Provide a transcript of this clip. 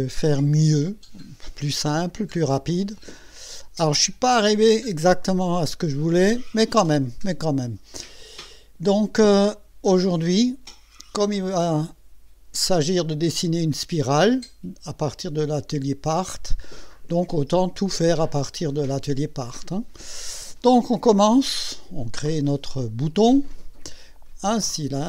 faire mieux, plus simple, plus rapide. Alors je suis pas arrivé exactement à ce que je voulais, mais quand même. Donc aujourd'hui, comme il va s'agir de dessiner une spirale à partir de l'atelier Part, donc autant tout faire à partir de l'atelier Part. Donc on commence, on crée notre bouton, un cylindre.